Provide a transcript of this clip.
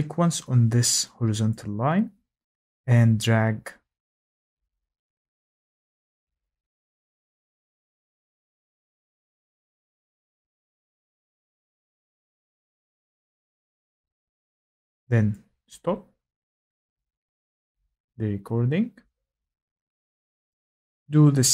sequence on this horizontal line and drag then stop the recording. Do the